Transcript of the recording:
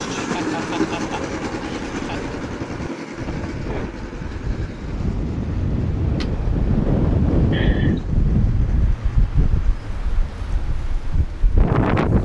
(no speech)